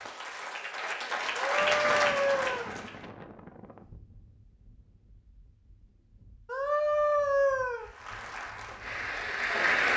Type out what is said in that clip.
(no speech)